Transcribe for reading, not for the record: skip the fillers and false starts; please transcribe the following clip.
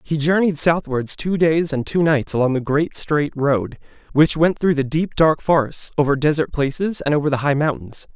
He journeyed southwards 2 days and 2 nights along the Great Straight Road, which went through the deep dark forests, over desert places, and over the high mountains.